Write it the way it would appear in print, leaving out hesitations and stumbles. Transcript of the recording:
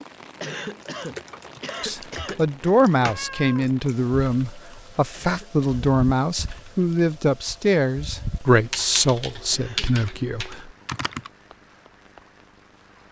A dormouse came into the room, a fat little dormouse who lived upstairs. "Great soul!" said Pinocchio.